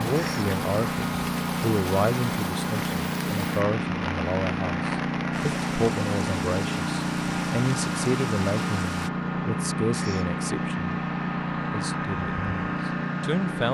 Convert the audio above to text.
Wolsey and Arthur, who were rising to distinction and authority in the lower house, took to Port in all ungracious, and he succeeded in making them, with scarcely an exception, his deadly enemies. Soon found